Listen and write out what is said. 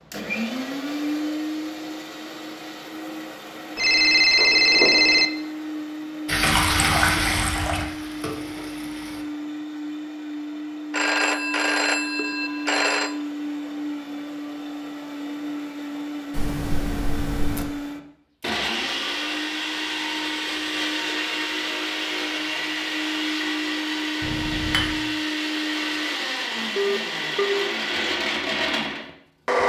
(no speech)